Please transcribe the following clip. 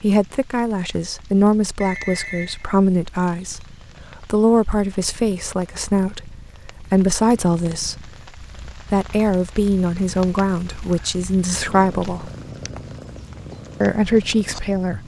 He had thick eyelashes, enormous black whiskers, prominent eyes, the lower part of his face like a snout, and besides all this, that air of being on his own ground, which is indescribable. And her cheeks paler,